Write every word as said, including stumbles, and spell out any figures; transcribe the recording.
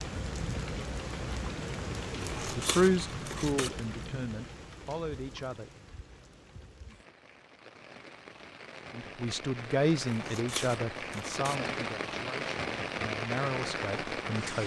The crews, cool and determined, followed each other. We stood gazing at each other in silent congratulation on our narrow escape from Coast.